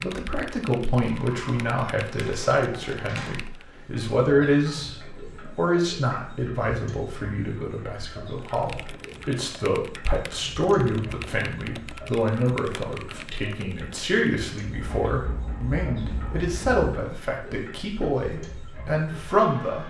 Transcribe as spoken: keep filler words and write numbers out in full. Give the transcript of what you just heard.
But the practical point which we now have to decide, Sir Henry, is whether it is or is not advisable for you to go to Baskerville Hall. It's the pet story of the family, though I never thought of taking it seriously before. And it is settled by the fact that keep away and from the